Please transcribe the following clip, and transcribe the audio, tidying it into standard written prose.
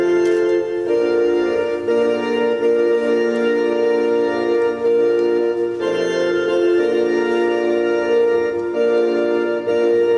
(no speech)